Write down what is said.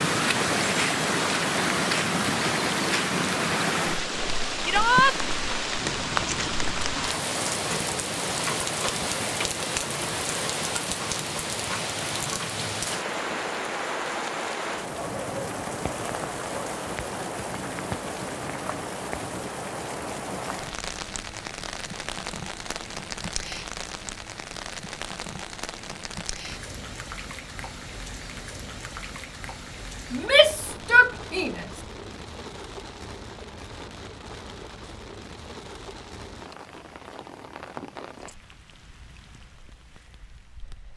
Get off! Mr. Penis!